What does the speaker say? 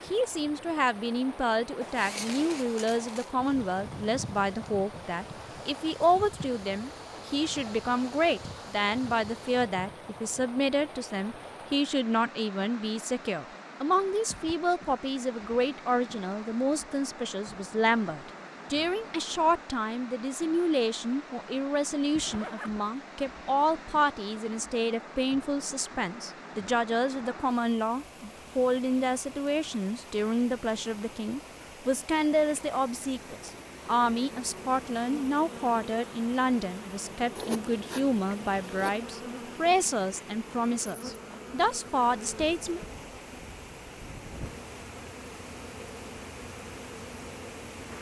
He seems to have been impelled to attack the new rulers of the Commonwealth less by the hope that if he overthrew them, he should become great, than by the fear that if he submitted to them, he should not even be secure. Among these feeble copies of a great original, the most conspicuous was Lambert. During a short time, the dissimulation or irresolution of Monk kept all parties in a state of painful suspense. The judges of the common law, holding their situations during the pleasure of the king, were scandalously obsequious. Army of Scotland, now quartered in London, was kept in good humour by bribes, praisers, and promises. Thus far, the statesmen